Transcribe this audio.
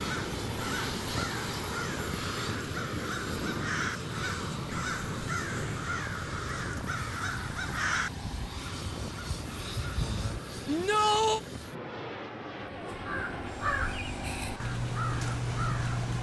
No!